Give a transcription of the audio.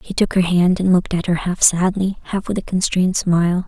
He took her hand and looked at her half sadly, half with a constrained smile.